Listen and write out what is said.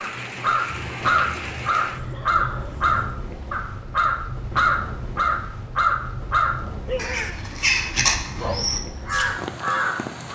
(no speech)